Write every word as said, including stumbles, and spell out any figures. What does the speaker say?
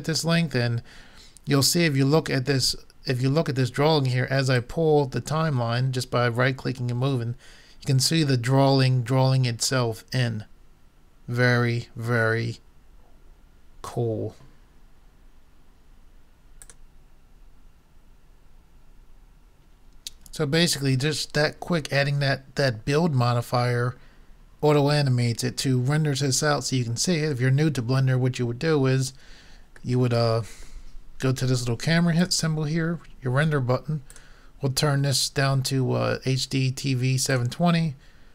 this length, and you'll see if you look at this if you look at this drawing here, as I pull the timeline just by right clicking and moving, you can see the drawing drawing itself in. Very, very cool. So basically just that quick adding that that build modifier auto animates it to render this out so you can see it. If you're new to Blender, what you would do is you would uh, go to this little camera hit symbol here, your render button. We'll turn this down to uh, H D T V seven twenty.